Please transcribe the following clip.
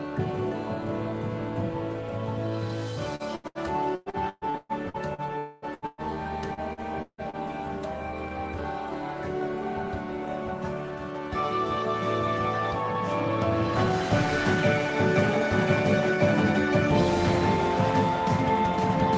(no speech)